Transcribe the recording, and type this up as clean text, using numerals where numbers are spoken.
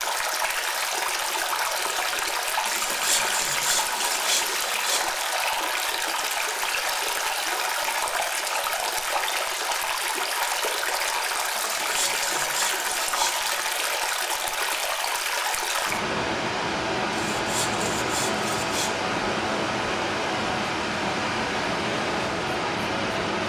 (no speech)